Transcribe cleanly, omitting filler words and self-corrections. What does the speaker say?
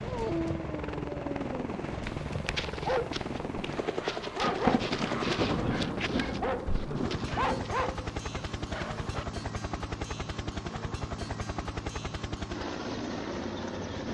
(no speech)